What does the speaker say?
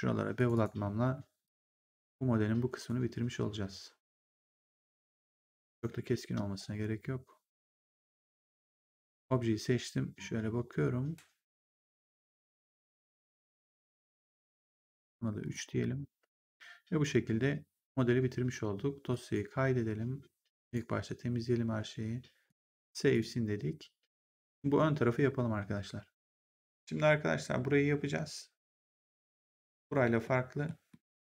Şuralara bevel atmamla bu modelin bu kısmını bitirmiş olacağız. Çok da keskin olmasına gerek yok. Objeyi seçtim. Şöyle bakıyorum. Buna da 3 diyelim. Ve bu şekilde modeli bitirmiş olduk. Dosyayı kaydedelim. İlk başta temizleyelim her şeyi. Save'sin dedik. Bu ön tarafı yapalım arkadaşlar. Şimdi arkadaşlar burayı yapacağız. Burayla farklı.